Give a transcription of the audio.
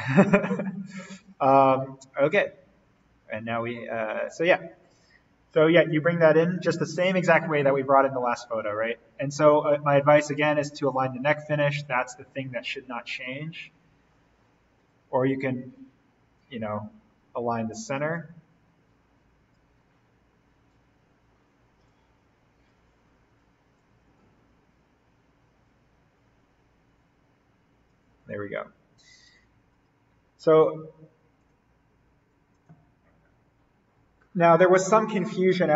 Okay, and now we, so you bring that in just the same exact way that we brought in the last photo, right? And so my advice again is to align the neck finish. That's the thing that should not change. Or you can, align the center. There we go. So now there was some confusion